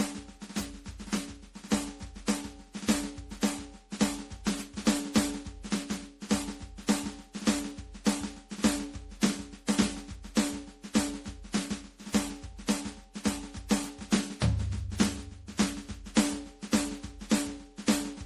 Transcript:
(no speech)